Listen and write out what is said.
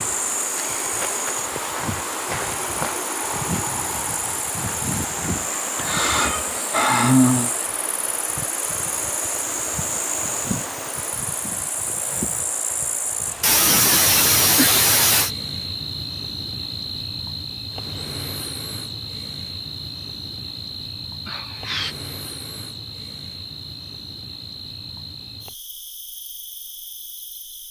(no speech)